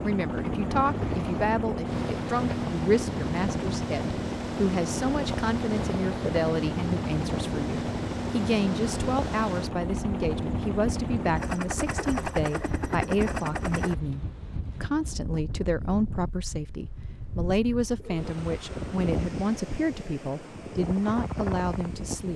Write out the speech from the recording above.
Remember, if you talk, if you babble, if you get drunk, you risk your master's head, who has so much confidence in your fidelity and who answers for you. He gained just 12 hours by this engagement. He was to be back on the 16th day by 8 o'clock in the evening. Constantly to their own proper safety, Milady was a phantom which, when it had once appeared to people, did not allow them to sleep.